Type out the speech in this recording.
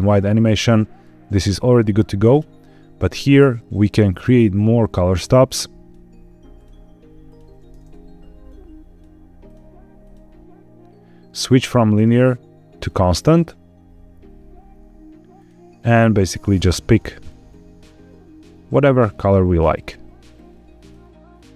white animation. This is already good to go, but here we can create more color stops. Switch from linear to constant, and basically just pick whatever color we like.